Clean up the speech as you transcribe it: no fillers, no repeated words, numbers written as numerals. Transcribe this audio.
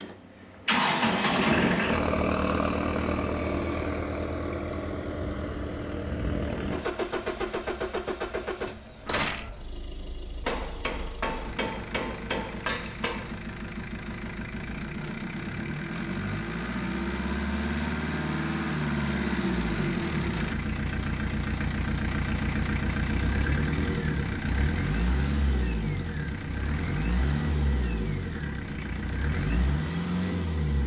(no speech)